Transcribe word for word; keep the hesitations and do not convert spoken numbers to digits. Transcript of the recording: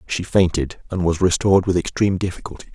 She fainted and was restored with extreme difficulty.